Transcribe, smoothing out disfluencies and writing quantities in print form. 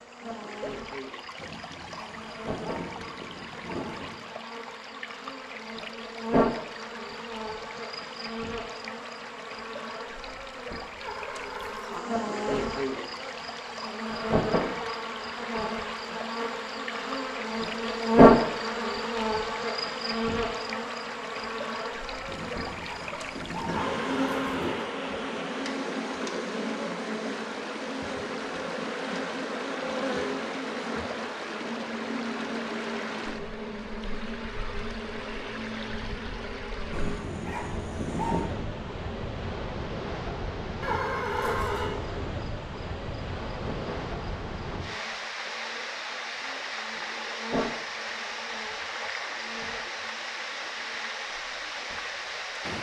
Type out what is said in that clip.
(no speech)